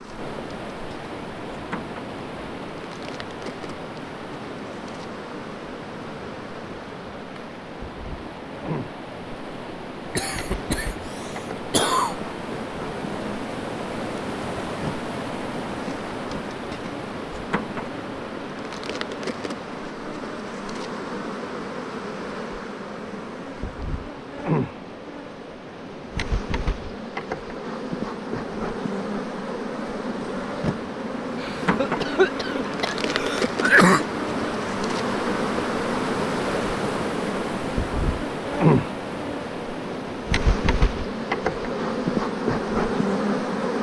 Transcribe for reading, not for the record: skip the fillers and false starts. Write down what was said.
(no speech)